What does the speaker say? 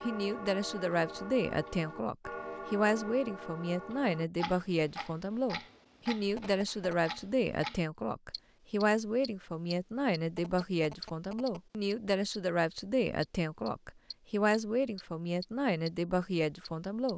He knew that I should arrive today at 10 o'clock. He was waiting for me at 9 at the Barrière de Fontainebleau. He knew that I should arrive today at 10 o'clock. He was waiting for me at 9 at the Barrière de Fontainebleau. He knew that I should arrive today at 10 o'clock. He was waiting for me at 9 at the Barrière de Fontainebleau.